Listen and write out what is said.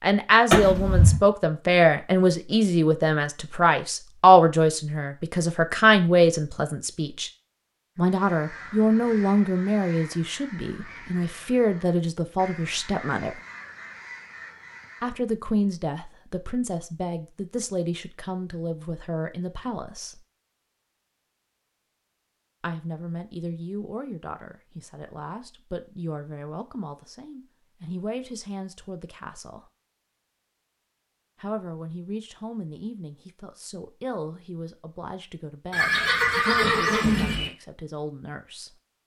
And as the old woman spoke them fair, and was easy with them as to price, all rejoiced in her, because of her kind ways and pleasant speech. My daughter, you are no longer merry as you should be, and I feared that it is the fault of your stepmother. After the queen's death, the princess begged that this lady should come to live with her in the palace. I have never met either you or your daughter, he said at last, but you are very welcome all the same, and he waved his hands toward the castle. However, when he reached home in the evening, he felt so ill he was obliged to go to bed. He couldn't do anything except his old nurse.